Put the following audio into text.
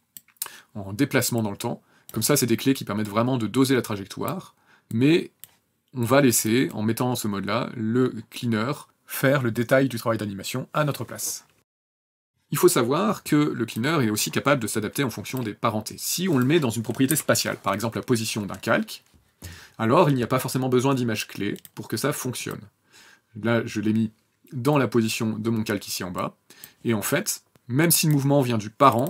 en déplacement dans le temps. Comme ça, c'est des clés qui permettent vraiment de doser la trajectoire, mais on va laisser, en mettant ce mode-là, le cleaner faire le détail du travail d'animation à notre place. Il faut savoir que le cleaner est aussi capable de s'adapter en fonction des parentés. Si on le met dans une propriété spatiale, par exemple la position d'un calque, alors il n'y a pas forcément besoin d'image clé pour que ça fonctionne. Là, je l'ai mis dans la position de mon calque ici en bas, et en fait, même si le mouvement vient du parent,